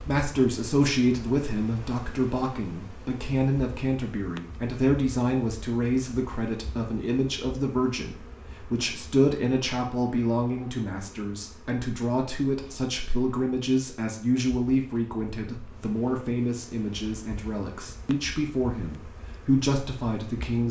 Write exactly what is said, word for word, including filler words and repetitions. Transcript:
Masters associated with him Doctor Bocking, the Canon of Canterbury, and their design was to raise the credit of an image of the Virgin, which stood in a chapel belonging to Masters, and to draw to it such pilgrimages as usually frequented the more famous images and relics, each before him, who justified the king's